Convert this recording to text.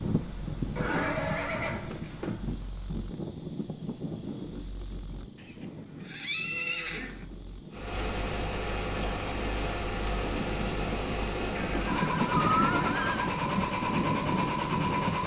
(no speech)